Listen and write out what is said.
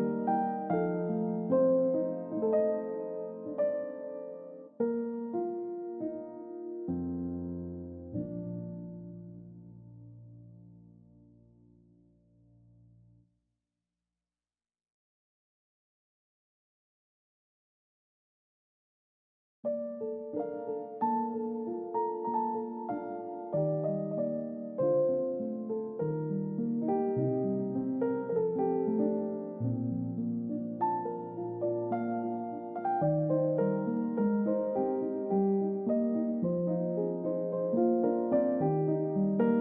(no speech)